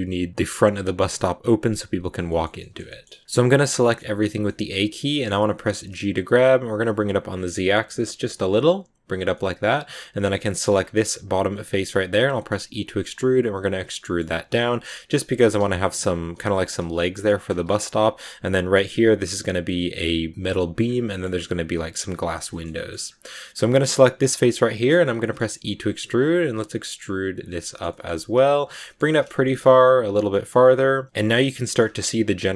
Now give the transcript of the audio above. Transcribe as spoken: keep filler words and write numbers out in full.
you need the front of the bus stop open so people can walk into it. So I'm going to select everything with the A key, and I want to press G to grab, and we're going to bring it up on the Z axis just a little. Bring it up like that, and then I can select this bottom face right there, and I'll press E to extrude, and we're going to extrude that down just because I want to have some kind of like some legs there for the bus stop. And then right here, this is going to be a metal beam, and then there's going to be like some glass windows. So I'm going to select this face right here, and I'm going to press E to extrude, and let's extrude this up as well. Bring it up pretty far, a little bit farther, and now you can start to see the general